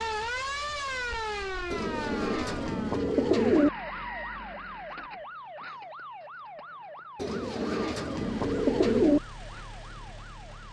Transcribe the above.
(no speech)